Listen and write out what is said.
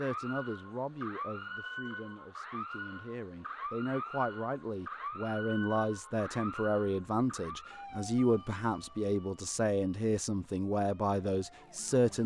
certain others rob you of the freedom of speaking and hearing, they know quite rightly wherein lies their temporary advantage, as you would perhaps be able to say and hear something whereby those certain